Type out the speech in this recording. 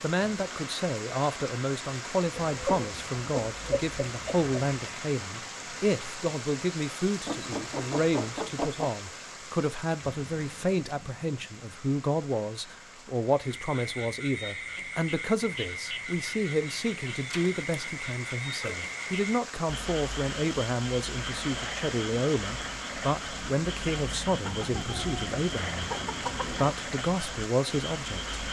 The man that could say, after a most unqualified promise from God to give him the whole land of Canaan, "If God will give me food to eat and raiment to put on," could have had but a very faint apprehension of who God was, or what his promise was either, and because of this we see him seeking to do the best he can for himself. He did not come forth when Abraham was in pursuit of Chedorlaomer, but when the king of Sodom was in pursuit of Abraham. But the gospel was his object.